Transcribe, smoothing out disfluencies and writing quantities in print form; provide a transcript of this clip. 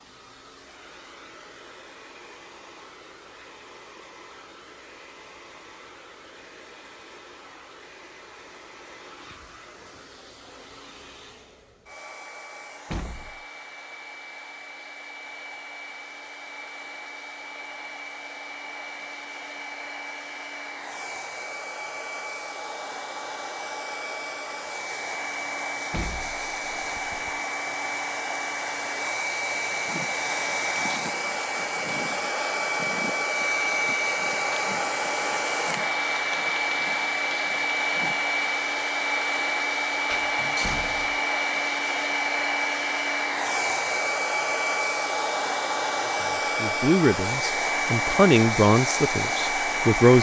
Blue ribbons and punning bronze slippers with rose